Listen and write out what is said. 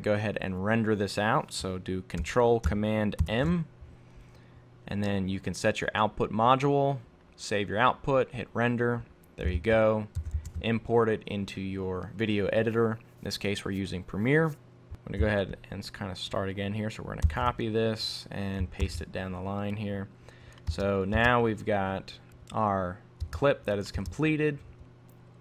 Go ahead and render this out. So do Control-Command-M, and then you can set your output module, save your output, hit render. There you go. Import it into your video editor. In this case, we're using Premiere. I'm going to go ahead and kind of start again here. So we're going to copy this and paste it down the line here. So now we've got our clip that is completed.